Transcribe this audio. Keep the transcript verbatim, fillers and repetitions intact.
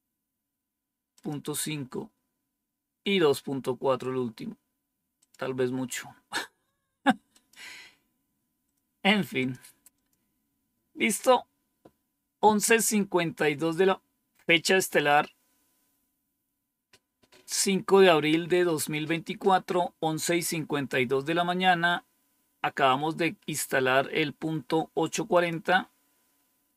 punto cinco y dos punto cuatro el último. Tal vez mucho. En fin. Listo. once cincuenta y dos de la fecha estelar. cinco de abril de dos mil veinticuatro. once y cincuenta y dos de la mañana. Acabamos de instalar el punto ocho cuarenta.